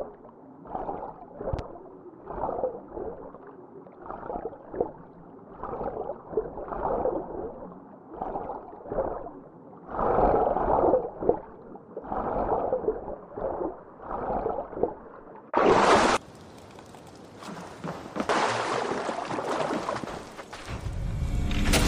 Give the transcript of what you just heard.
(no speech)